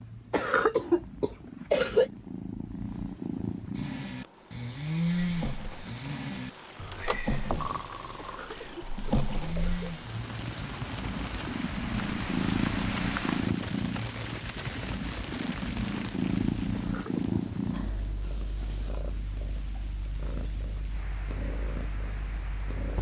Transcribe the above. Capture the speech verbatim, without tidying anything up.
(no speech)